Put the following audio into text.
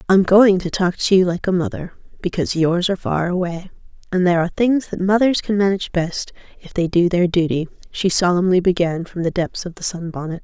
I'm going to talk to you like a mother, because yours are far away, and there are things that mothers can manage best if they do their duty, she solemnly began from the depths of the sunbonnet.